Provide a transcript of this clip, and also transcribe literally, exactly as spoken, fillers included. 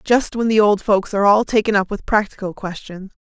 just when the old folks are all taken up with practical questions.